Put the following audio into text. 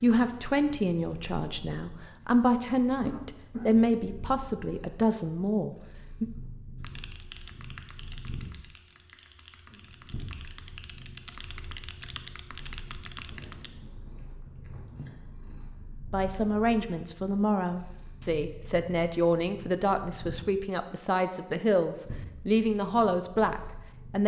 You have 20 in your charge now, and by tonight there may be possibly a dozen more. By some arrangements for the morrow. See, said Ned, yawning, for the darkness was sweeping up the sides of the hills, leaving the hollows black,